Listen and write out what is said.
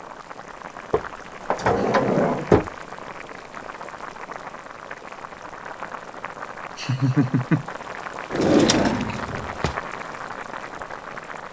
(no speech)